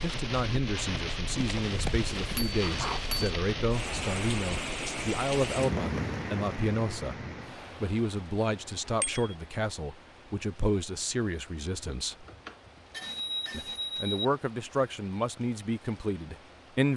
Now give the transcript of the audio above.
This did not hinder Caesar from seizing in the space of a few days Cesareto, Scarlino, the Isle of Elba, and La Pianosa, but he was obliged to stop short of the castle, which opposed a serious resistance. And the work of destruction must needs be completed.